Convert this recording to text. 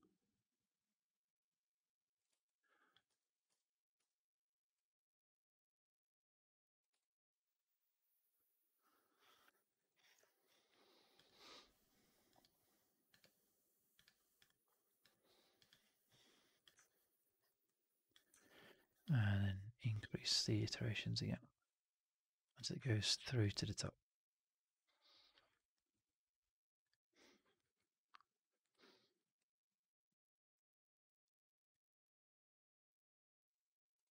And then increase the iterations again as it goes through to the top.